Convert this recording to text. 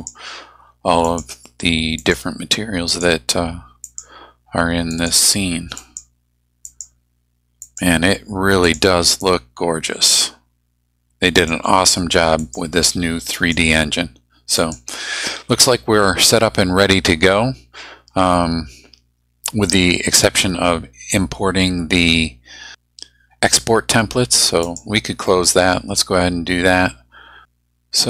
all of the different materials that are in this scene. And it really does look gorgeous. They did an awesome job with this new 3D engine. So looks like we're set up and ready to go, with the exception of importing the export templates. So we could close that. Let's go ahead and do that. So